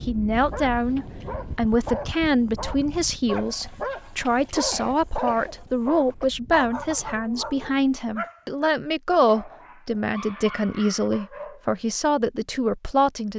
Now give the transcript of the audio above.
He knelt down and with the can between his heels, tried to saw apart the rope which bound his hands behind him. "Let me go," demanded Dick uneasily, for he saw that the two were plotting to